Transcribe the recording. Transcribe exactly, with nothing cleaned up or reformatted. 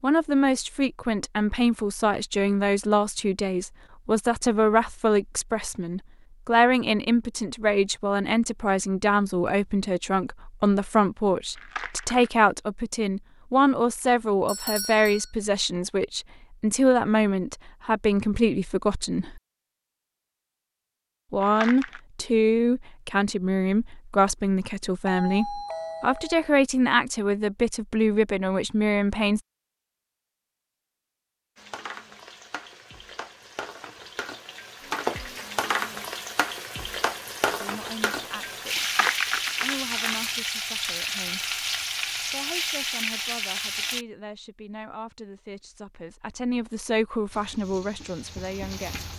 One of the most frequent and painful sights during those last two days was that of a wrathful expressman, glaring in impotent rage while an enterprising damsel opened her trunk on the front porch to take out or put in one or several of her various possessions which, until that moment, had been completely forgotten. One, two, counted Miriam, grasping the kettle firmly. After decorating the actor with a bit of blue ribbon on which Miriam painted to supper at home. Their hostess and her brother had agreed that there should be no after the theatre suppers at any of the so-called fashionable restaurants for their young guests.